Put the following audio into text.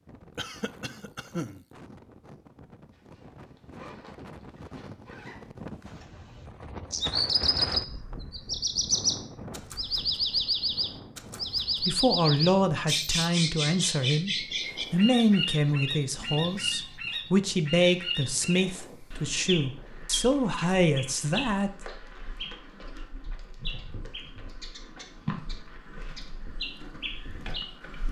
Before our Lord had time to answer him, a man came with his horse, which he begged the smith to shoe so high as that.